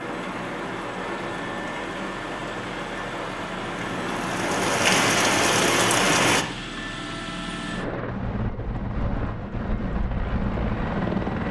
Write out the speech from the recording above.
(no speech)